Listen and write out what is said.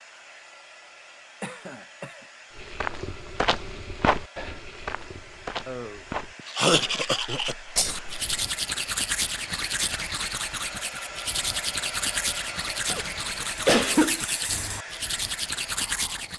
(no speech)